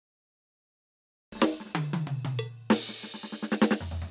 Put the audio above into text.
(no speech)